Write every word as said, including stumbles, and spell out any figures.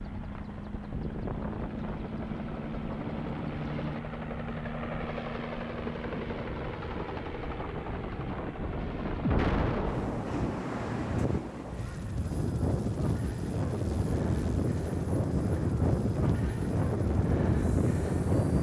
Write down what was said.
(no speech)